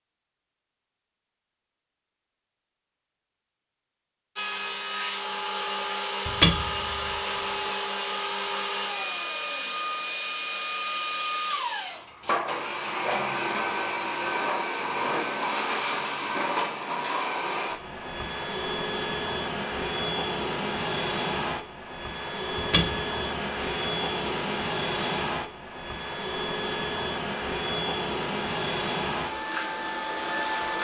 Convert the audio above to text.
(no speech)